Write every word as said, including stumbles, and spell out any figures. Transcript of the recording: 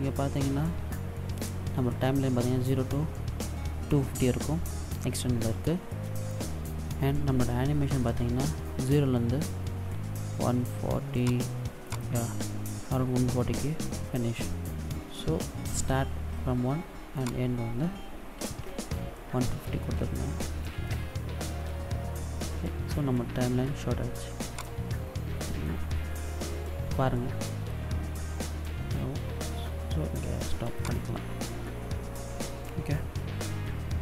இங்கே பார்த்தீங்கன்னா நம்ம டைம் லைன் பார்த்தீங்கன்னா ஜீரோ டு டூ ஃபிஃப்டி இருக்கும் எக்ஸ்டெண்டட் இருக்குது. அண்ட் நம்மளோட அனிமேஷன் பார்த்தீங்கன்னா ஜீரோலேருந்து one forty around one ஃபார்ட்டிக்கு finish. So start from one and end வந்து ஒன் ஃபிஃப்டி கொடுத்துருந்தோம். ஸோ நம்ம டைம் லைன் ஷார்ட் ஆகிடுச்சு பாருங்கள். ஸோ இங்கே ஸ்டாப் பண்ணிக்கலாம். ஓகே.